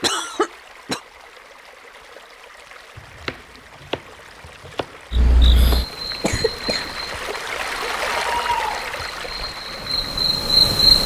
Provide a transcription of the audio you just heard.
(no speech)